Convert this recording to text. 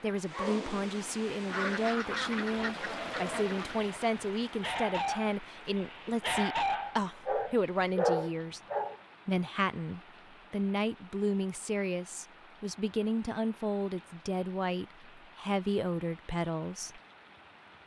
There was a blue Ponji suit in a window that she knew. By saving 20 cents a week instead of 10 in, let's see, it would run into years. Manhattan, the night-blooming cereus, was beginning to unfold its dead white, heavy-odored petals.